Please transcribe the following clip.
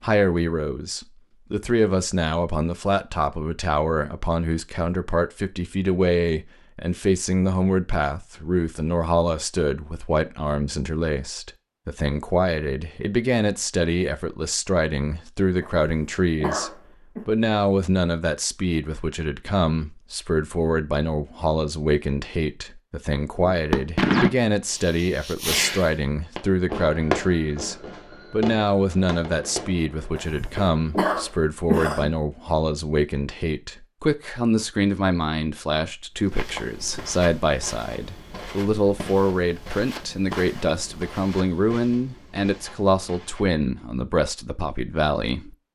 Higher we rose, the three of us now upon the flat top of a tower upon whose counterpart 50 feet away and facing the homeward path, Ruth and Norhala stood with white arms interlaced. The thing quieted. It began its steady, effortless striding through the crowding trees, but now with none of that speed with which it had come, spurred forward by Norhala's awakened hate. The thing quieted. It began its steady, effortless striding through the crowding trees, but now with none of that speed with which it had come, spurred forward by Norhala's awakened hate. Quick on the screen of my mind flashed 2 pictures, side by side. The little 4-rayed print in the great dust of the crumbling ruin, and its colossal twin on the breast of the poppied valley.